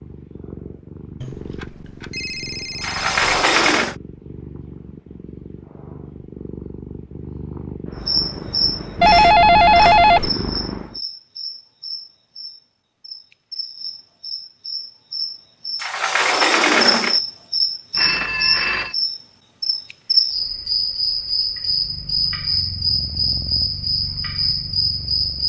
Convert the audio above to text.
(no speech)